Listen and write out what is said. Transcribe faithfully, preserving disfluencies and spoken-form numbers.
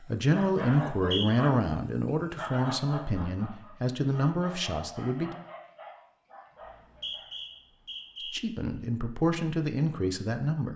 A general inquiry ran around in order to form some opinion as to the number of shots that would be cheapened in proportion to the increase of that number.